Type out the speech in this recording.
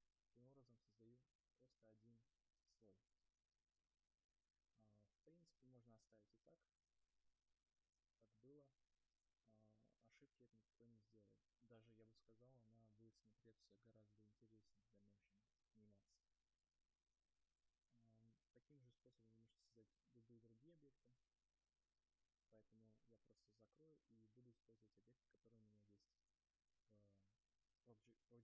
Таким образом создаю просто один слой. В принципе, можно оставить и так, как было. Ошибки это никто не сделает. Даже, я бы сказал, она будет смотреться гораздо интереснее для motion анимации. Таким же способом вы можете создать любые другие объекты. Поэтому я просто закрою и буду использовать объекты, которые у меня есть в Project